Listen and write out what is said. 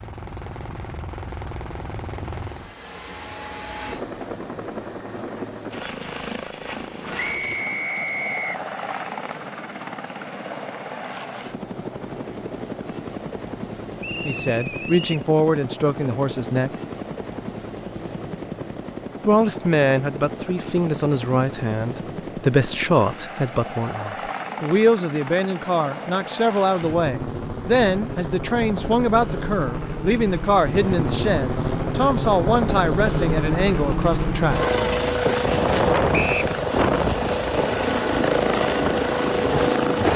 he said, reaching forward and stroking the horse's neck. The bronzed man had but 3 fingers on his right hand. The best shot had but 1 arm. The wheels of the abandoned car knocked several out of the way. Then, as the train swung about the curve, leaving the car hidden in the shed, Tom saw one tire resting at an angle across the track.